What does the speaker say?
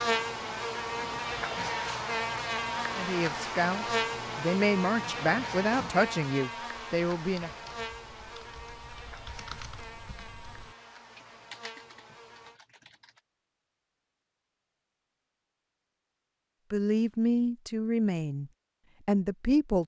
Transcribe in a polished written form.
Of scouts, they may march back without touching you. They will be in a... Believe me to remain, and the people